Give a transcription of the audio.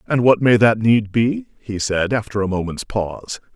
"And what may that need be?" he said after a moment's pause.